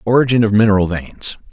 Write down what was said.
Origin of mineral veins.